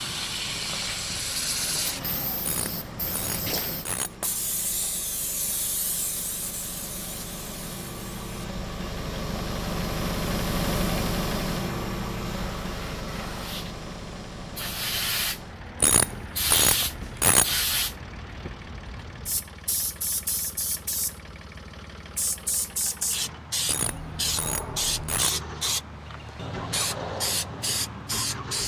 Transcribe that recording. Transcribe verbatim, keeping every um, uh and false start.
(no speech)